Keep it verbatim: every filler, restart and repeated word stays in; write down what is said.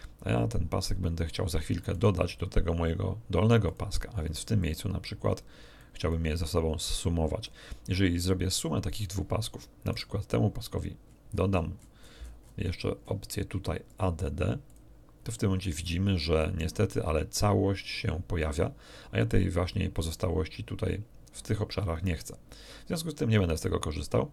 a ja ten pasek będę chciał za chwilkę dodać do tego mojego dolnego paska, a więc w tym miejscu na przykład chciałbym je ze sobą zsumować. Jeżeli zrobię sumę takich dwóch pasków, na przykład temu paskowi dodam jeszcze opcję tutaj A D D, to w tym momencie widzimy, że niestety, ale całość się pojawia, a ja tej właśnie pozostałości tutaj w tych obszarach nie chcę. W związku z tym nie będę z tego korzystał.